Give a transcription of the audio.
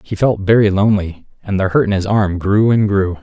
He felt very lonely, and the hurt in his arm grew and grew.